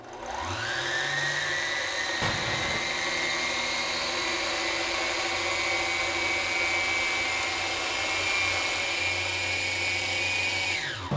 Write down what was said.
(no speech)